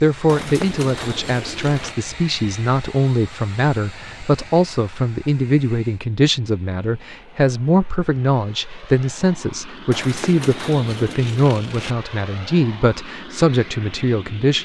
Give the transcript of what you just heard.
Therefore, the intellect which abstracts the species not only from matter, but also from the individuating conditions of matter, has more perfect knowledge than the senses, which receive the form of the thing known without matter indeed, but subject to material conditions.